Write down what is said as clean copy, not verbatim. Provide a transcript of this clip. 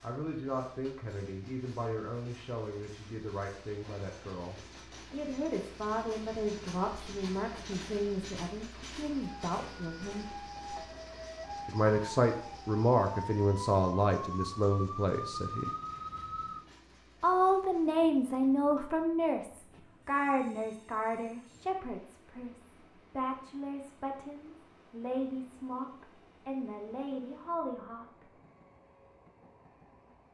I really do not think, Kennedy, even by your own showing, that you did the right thing by that girl. He had heard his father and mother drop the remarks concerning Mr. Evans. He had any doubtful of him. It might excite remark if anyone saw a light in this lonely place, said he. All the names I know from nurse, gardener's garter, shepherd's purse, bachelor's button, lady's smock, and the lady hollyhock.